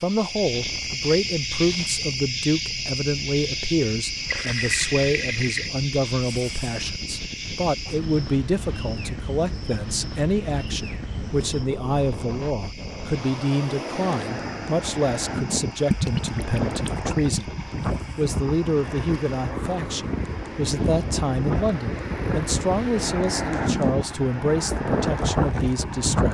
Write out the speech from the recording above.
From the whole, the great imprudence of the Duke evidently appears, and the sway of his ungovernable passions. But it would be difficult to collect thence any action which in the eye of the law could be deemed a crime, much less could subject him to the penalty of treason. Was the leader of the Huguenot faction, was at that time in London, and strongly solicited Charles to embrace the protection of these distressed